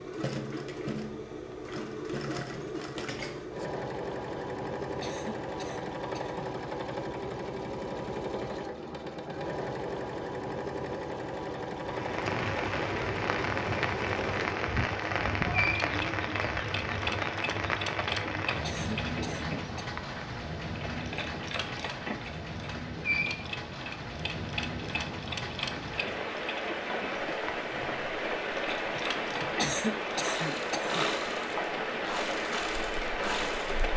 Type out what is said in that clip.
(no speech)